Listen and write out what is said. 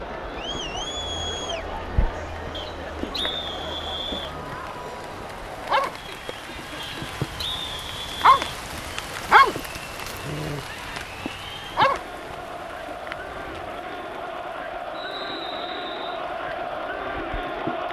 (no speech)